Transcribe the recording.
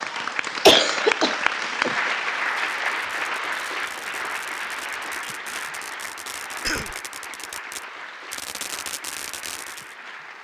(no speech)